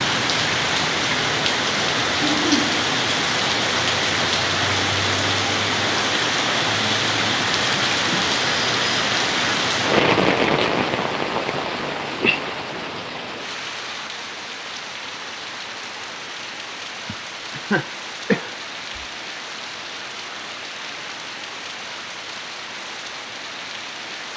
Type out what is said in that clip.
(no speech)